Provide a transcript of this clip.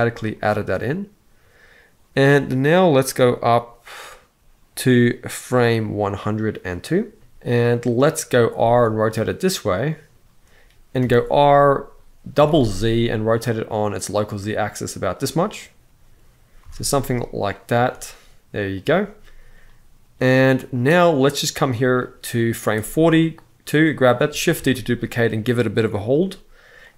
automatically added that in. And now let's go up to frame 102. And let's go R and rotate it this way. And go R, double Z, and rotate it on its local Z axis about this much. So something like that. There you go. And now let's just come here to frame 42, grab that, Shift D to duplicate and give it a bit of a hold.